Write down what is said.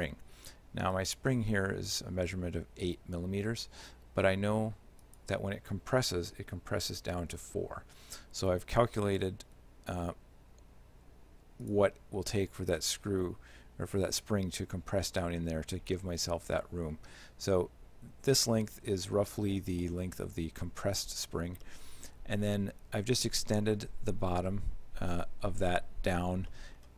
spring. Now my spring here is a measurement of 8 millimeters, but I know that when it compresses down to 4. So I've calculated what will take for that screw or for that spring to compress down in there to give myself that room. So this length is roughly the length of the compressed spring, and then I've just extended the bottom of that down